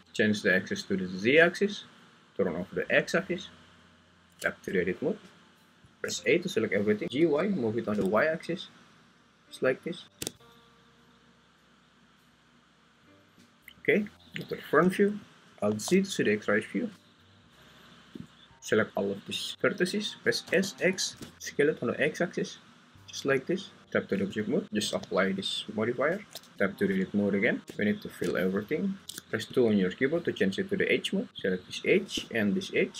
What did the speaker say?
change the axis to the z-axis, turn off the x-axis, tap to the edit mode, press A to select everything, GY, move it on the y-axis, just like this. Okay, go to the front view, Alt Z to see the X-ray view. Select all of these vertices, press SX, scale it on the X-axis, just like this. Tap to the object mode, just apply this modifier. Tap to the edit mode again. We need to fill everything. Press 2 on your keyboard to change it to the H mode. Select this H and this H.